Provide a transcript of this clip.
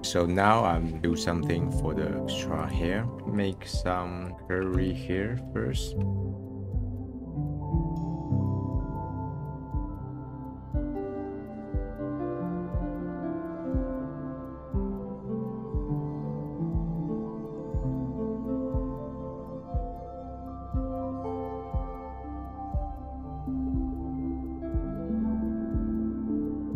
So now I'm do something for the extra hair. Make some curly hair first.